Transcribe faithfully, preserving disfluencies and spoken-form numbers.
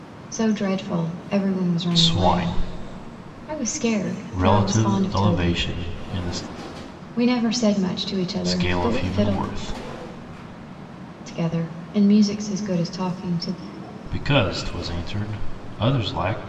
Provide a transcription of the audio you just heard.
So dreadful, everyone was running Swine. away. I was scared. Relative I was elevation in the We never said much to each other. Scale of human worth. Together, and music's as good as talking to. Because, 'twas answered, others lacked